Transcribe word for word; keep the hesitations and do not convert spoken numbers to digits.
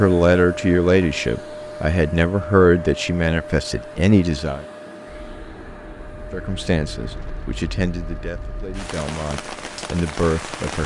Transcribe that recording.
her letter to your ladyship, I had never heard that she manifested any desire. Circumstances which attended the death of Lady Belmont and the birth of her